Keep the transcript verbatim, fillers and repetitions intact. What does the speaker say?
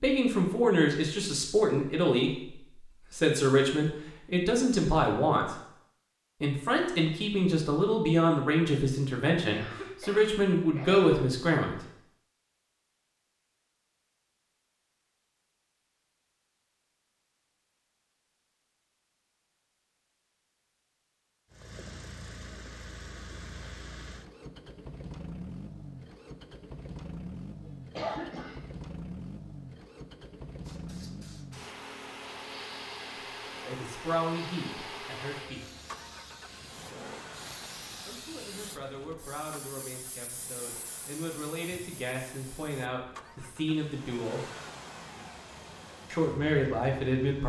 Begging from foreigners is just a sport in Italy, said Sir Richmond. It doesn't imply want. In front and keeping just a little beyond the range of his intervention, Sir Richmond would go with Miss Grammont. With a sprawling heap at her feet. Ursula and her brother were proud of the romantic episode and would relate it to guests and point out the scene of the duel. Short married life, it had been